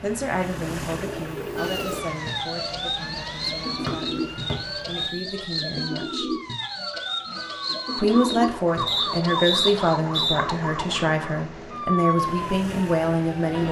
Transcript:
Then Sir Agravain told the king all that was said in the court of the conduct of Sir Launcelot, and it grieved the king very much. The queen was led forth, and her ghostly father was brought to her to shrive her, and there was weeping and wailing of many